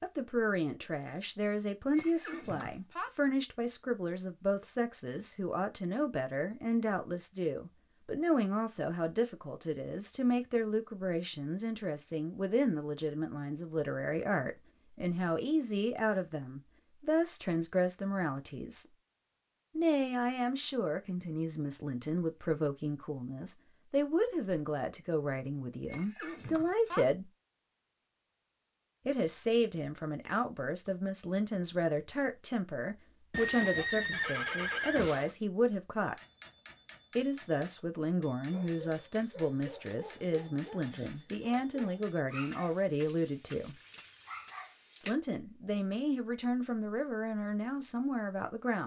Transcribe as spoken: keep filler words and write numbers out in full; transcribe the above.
Of the prurient trash there is a plenteous supply, furnished by scribblers of both sexes, who ought to know better, and doubtless do, but knowing also how difficult it is to make their lucubrations interesting within the legitimate lines of literary art, and how easy out of them, thus transgress the moralities. Nay, I am sure, continues Miss Linton with provoking coolness, they would have been glad to go riding with you. Delighted. It has saved him from an outburst of Miss Linton's rather tart temper, which, under the circumstances, otherwise he would have caught. It is thus with Llangorren, whose ostensible mistress is Miss Linton, the aunt and legal guardian already alluded to. Linton, they may have returned from the river, and are now somewhere about the grounds.